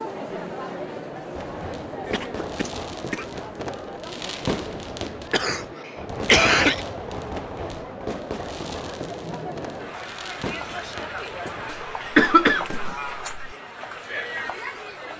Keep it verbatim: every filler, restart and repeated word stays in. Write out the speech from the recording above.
(no speech)